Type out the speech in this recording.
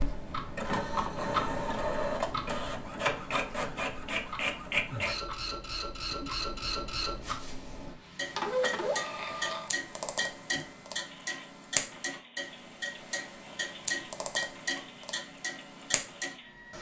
(no speech)